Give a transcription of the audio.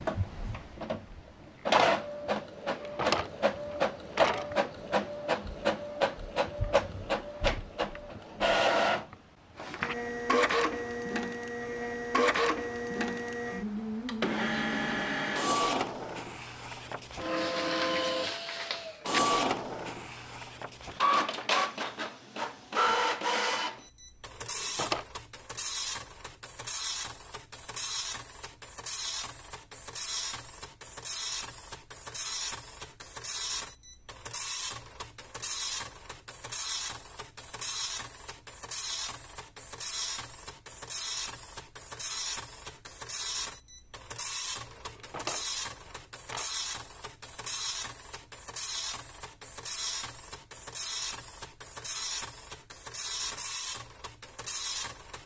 (no speech)